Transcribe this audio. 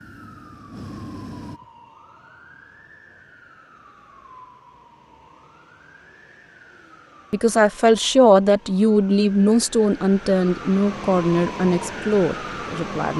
Because I felt sure that you would leave no stone unturned, no corner unexplored, replied